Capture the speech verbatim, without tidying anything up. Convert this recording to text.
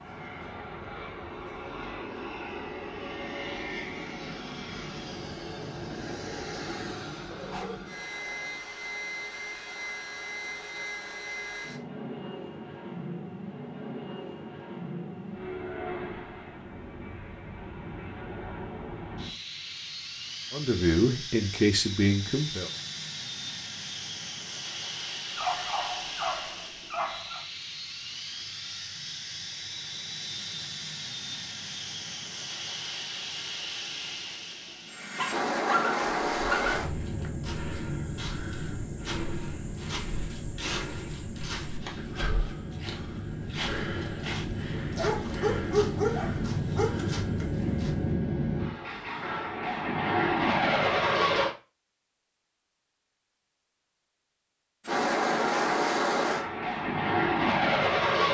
Rendezvous in case of being compelled.